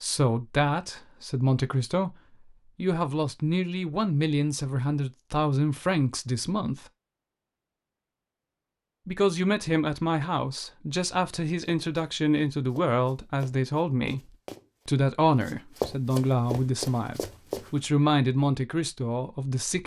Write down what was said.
"So that," said Monte Cristo, "you have lost nearly 1,700,000 francs this month." "Because you met him at my house, just after his introduction into the world, as they told me." "To that honor," said Danglars with a smile, which reminded Monte Cristo of the sick